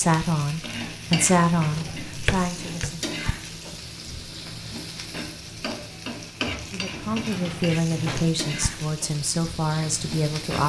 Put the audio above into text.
sat on and sat on, trying to listen. He had conquered the feeling of impatience towards him so far as to be able to